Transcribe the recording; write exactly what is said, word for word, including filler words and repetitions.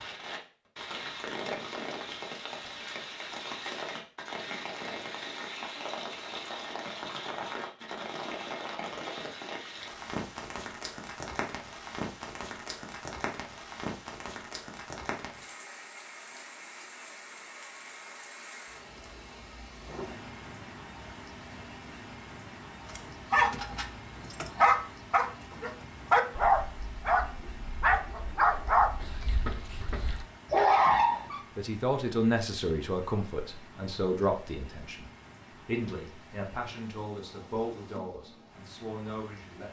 But he thought it unnecessary to our comfort, and so dropped the intention. Hindley, in a passion, told us to bolt the doors, and swore nobody should let